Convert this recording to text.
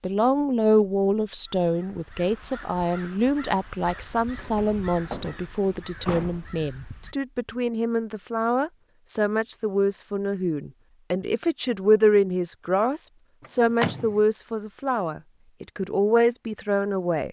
The long, low wall of stone with gates of iron loomed up like some sullen monster before the determined men. Stood between him and the flower, so much the worse for Nahoon. And if it should wither in his grasp, so much the worse for the flower. It could always be thrown away.